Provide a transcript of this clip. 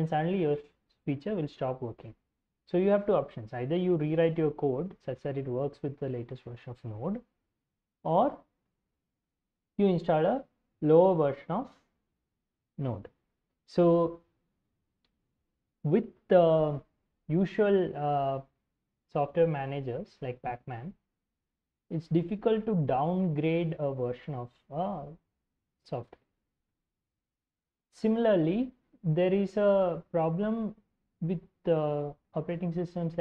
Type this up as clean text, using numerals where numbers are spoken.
and suddenly your feature will stop working. So you have two options: either you rewrite your code such that it works with the latest version of Node, or you install a lower version of Node. So with the usual software managers like Pacman, it's difficult to downgrade a version of software. Similarly, there is a problem with operating systems